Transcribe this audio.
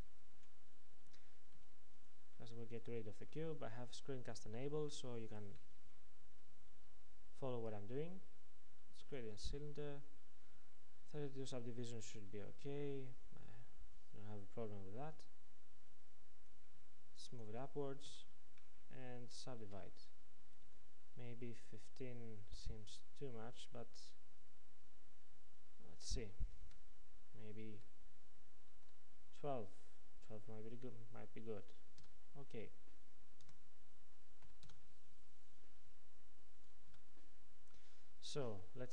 First we'll get rid of the cube. I have screencast enabled, so you can follow what I'm doing. Let's create a cylinder. 32 subdivisions should be okay. I don't have a problem with that. Let's move it upwards and subdivide. Maybe 15 seems too much, but let's see. Maybe 12 might be good. Okay. So let's